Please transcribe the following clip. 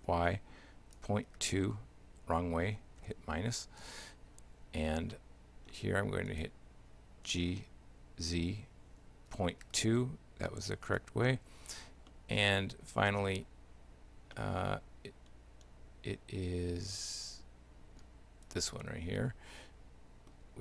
y 0.2, wrong way, hit minus, and here I'm going to hit g z 0.2, that was the correct way, and finally it is this one right here.